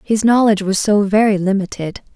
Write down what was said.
His knowledge was so very limited.